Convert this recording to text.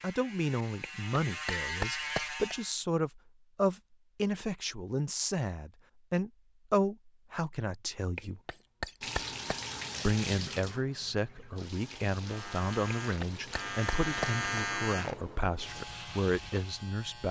I don't mean only money failures, but just sort of ineffectual and sad. And, oh, how can I tell you? Bring in every sick or weak animal found on the range and put it into a corral or pasture where it is nursed back